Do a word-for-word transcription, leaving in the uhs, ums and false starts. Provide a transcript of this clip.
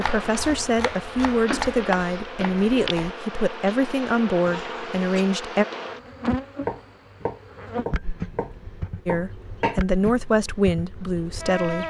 The professor said a few words to the guide, and immediately he put everything on board and arranged everything. And the northwest wind blew steadily.